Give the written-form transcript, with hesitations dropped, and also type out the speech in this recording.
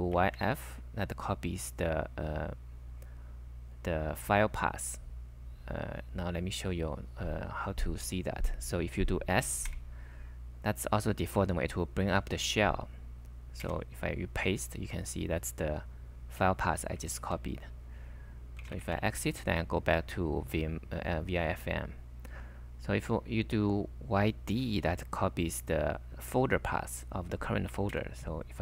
YF that copies the file path. Now let me show you how to see that. So if you do S, that's also default way to bring up the shell. So if you paste, you can see that's the file path I just copied. So if I exit, then I go back to VIFM. So if you do YD, that copies the folder path of the current folder. So if